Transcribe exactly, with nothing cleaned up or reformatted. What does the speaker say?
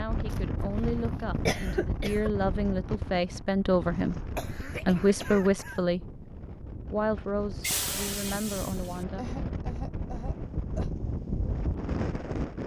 Now he could only look up into the dear loving little face bent over him and whisper wistfully, "Wild Rose, do you remember Onawanda?"